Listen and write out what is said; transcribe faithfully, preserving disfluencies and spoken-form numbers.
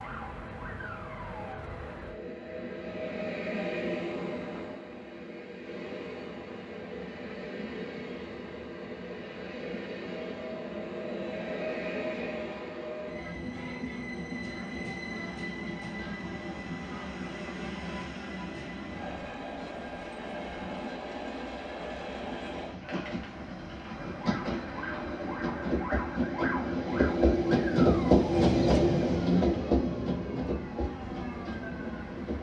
(no speech)